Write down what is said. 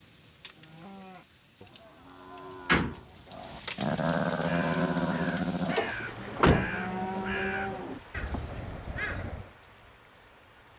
(no speech)